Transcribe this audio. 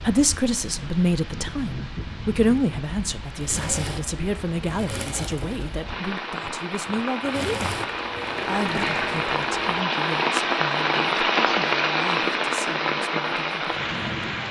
Had this criticism been made at the time, we could only have answered that the assassin had disappeared from the gallery in such a way that we thought he was no longer living. I would have given 10 years of my life to see once more.